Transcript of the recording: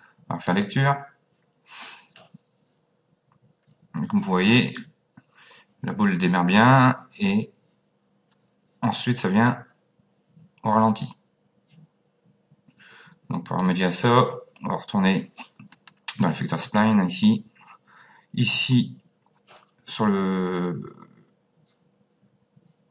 On va faire lecture. Comme vous voyez, la boule démarre bien et ensuite ça vient au ralenti. Donc pour remédier à ça, on va retourner dans l'effecteur spline ici. Ici, sur le